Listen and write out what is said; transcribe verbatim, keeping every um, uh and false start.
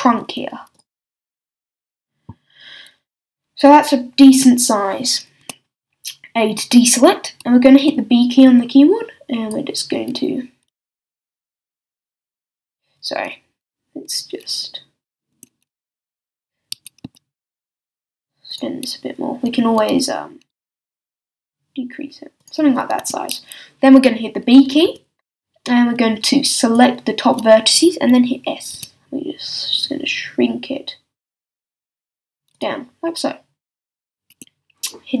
trunk here. So that's a decent size. A to deselect, and we're going to hit the B key on the keyboard, and we're just going to, sorry, let's just extend this a bit more. We can always um, decrease it, something like that size. Then we're going to hit the B key, and we're going to select the top vertices, and then hit S. We're just, just going to shrink it down, like so. Hit